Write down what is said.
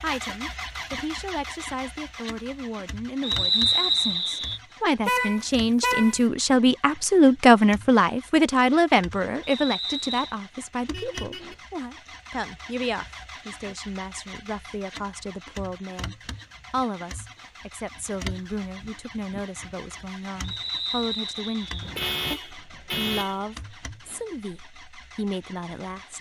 Item, that he shall exercise the authority of warden in the warden's absence. Why, that's been changed into shall be absolute governor for life, with the title of emperor if elected to that office by the people. What? Come, you be off. The station master roughly accosted the poor old man. All of us, except Sylvie and Bruno, who took no notice of what was going on, followed her to the window. Love, Sylvie, he made them out at last.